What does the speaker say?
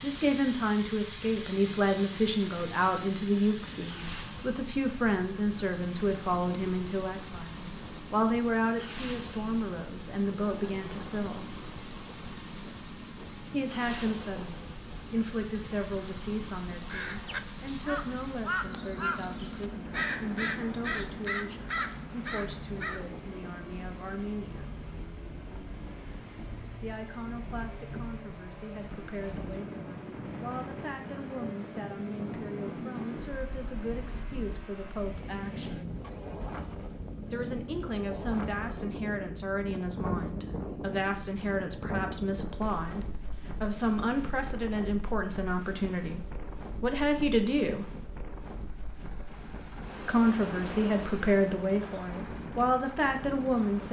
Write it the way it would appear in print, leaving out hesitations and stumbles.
This gave him time to escape, and he fled in a fishing boat out into the Euxine, with a few friends and servants who had followed him into exile. While they were out at sea, a storm arose, and the boat began to fill. He attacked them suddenly, inflicted several defeats on their king, and took no less than 30,000 prisoners, whom he sent over to Asia and forced to enlist in the army of Armenia. The iconoclastic controversy had prepared the way for him, while the fact that a woman sat on the imperial throne served as a good excuse for the Pope's action. There was an inkling of some vast inheritance already in his mind, a vast inheritance perhaps misapplied, of some unprecedented importance and opportunity. What had he to do? Controversy had prepared the way for it, while the fact that a woman